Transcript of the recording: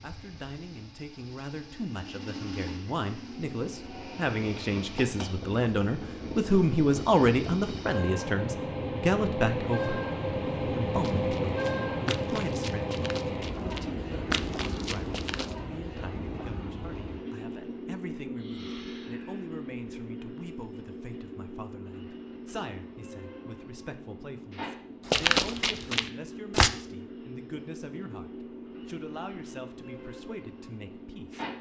After dining and taking rather too much of the Hungarian wine, Nicholas, having exchanged kisses with the landowner, with whom he was already on the friendliest terms, galloped back over the balmy road, the quiet Strand, with 2 footmen at his bridle, the entire governor's party. "I have had everything removed, and it only remains for me to weep over the fate of my fatherland." "Sire," he said, with respectful playfulness, "they are only afraid lest your Majesty, in the goodness of your heart, should allow yourself to be persuaded to make peace.